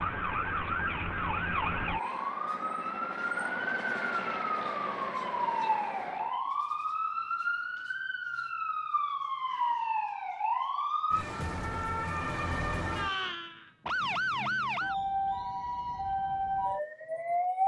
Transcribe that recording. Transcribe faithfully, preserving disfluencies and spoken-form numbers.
(no speech)